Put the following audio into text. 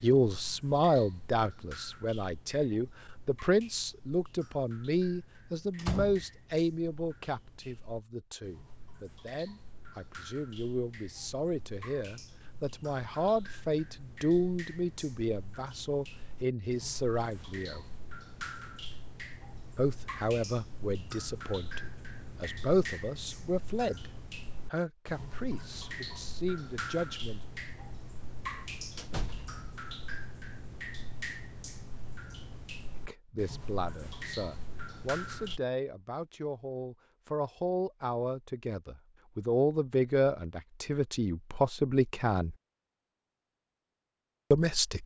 You'll smile, doubtless, when I tell you the prince looked upon me as the most amiable captive of the two. But then, I presume you will be sorry to hear that my hard fate doomed me to be a vassal in his seraglio. Both, however, were disappointed, as both of us were fled. Her caprice, which seemed a judgment this bladder, sir, once a day about your hall for a whole hour together, with all the vigour and activity you possibly can. Domestic